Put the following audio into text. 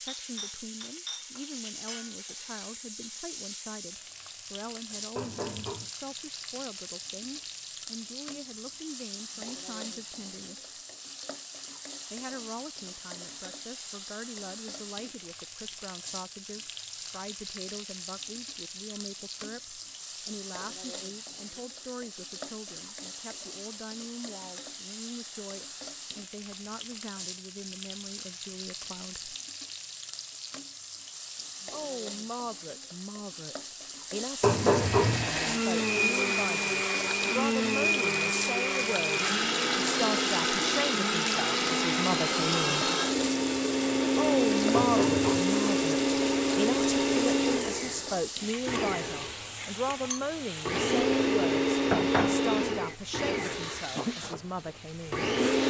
affection between them, even when Ellen was a child, had been quite one-sided, for Ellen had always been a selfish, spoiled little thing, and Julia had looked in vain for any signs of tenderness. They had a rollicking time at breakfast, for Gardy Lud was delighted with the crisp brown sausages, fried potatoes and buckwheat with real maple syrup, and he laughed and ate and told stories with the children, and kept the old dining room walls ringing with joy as they had not resounded within the memory of Julia Cloud. "Oh, Margaret, Margaret, in our rather moaning and saying the words, he started up ashamed of himself as his mother came in. "Oh, Margaret, Margaret," inarticulately as he spoke, kneeling by her, and rather moaning and saying the words, he started up ashamed of himself as his mother came in.